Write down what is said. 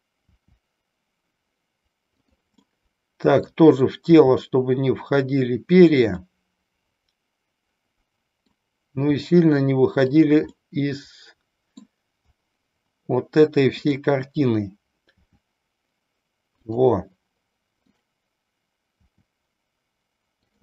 Так, тоже в тело, чтобы не входили перья. Ну и сильно не выходили из вот этой всей картины. Во.